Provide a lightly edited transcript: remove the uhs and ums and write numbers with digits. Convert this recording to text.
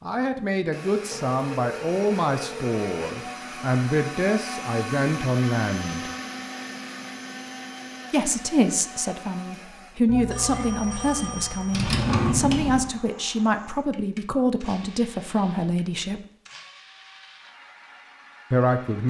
I had made a good sum by all my store, and with this I went on land. Yes, it is, said Fanny, who knew that something unpleasant was coming, something as to which she might probably be called upon to differ from her ladyship. Where I could